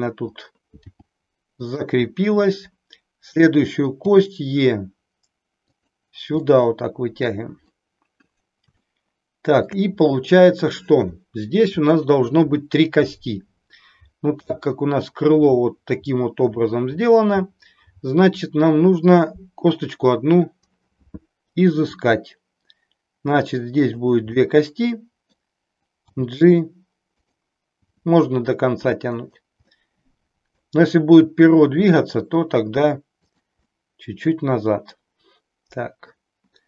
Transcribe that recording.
Она тут закрепилась. Следующую кость Е сюда вот так вытягиваем. Так, и получается, что здесь у нас должно быть 3 кости. Ну, так как у нас крыло вот таким вот образом сделано, значит, нам нужно косточку одну изыскать. Значит, здесь будет 2 кости. G. Можно до конца тянуть. Но если будет перо двигаться, то тогда чуть-чуть назад. Так.